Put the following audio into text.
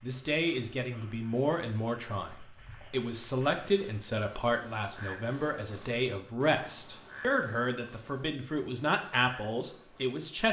This day is getting to be more and more trying. It was selected and set apart last November as a day of rest. Jared heard that the forbidden fruit was not apples, it was chestnuts.